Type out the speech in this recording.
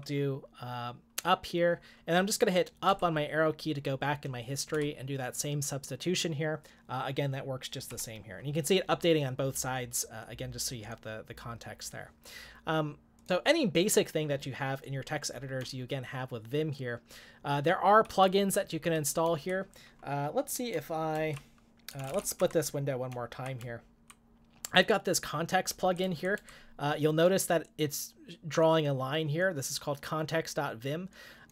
do up here, and I'm just going to hit up on my arrow key to go back in my history and do that same substitution here. Again, that works just the same here, and you can see it updating on both sides, again, just so you have the context there. So any basic thing that you have in your text editors, you again have with Vim here. There are plugins that you can install here. Let's see if let's split this window one more time here. I've got this context plugin here. You'll notice that it's drawing a line here. This is called context.vim.